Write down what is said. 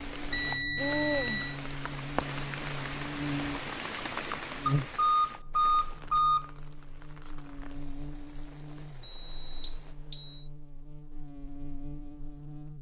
(no speech)